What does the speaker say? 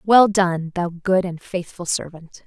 Well done, thou good and faithful servant.